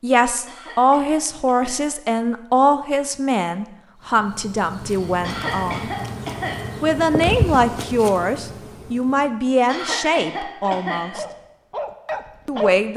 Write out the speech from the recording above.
Yes, all his horses and all his men, Humpty Dumpty went on. With a name like yours, you might be any shape, almost. The way